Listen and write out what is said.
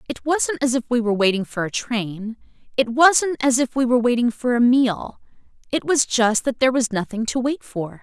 It wasn't as if we were waiting for a train. It wasn't as if we were waiting for a meal. It was just that there was nothing to wait for.